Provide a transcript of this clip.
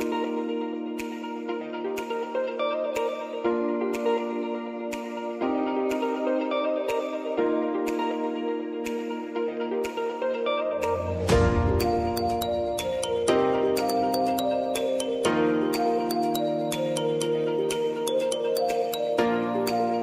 (no speech)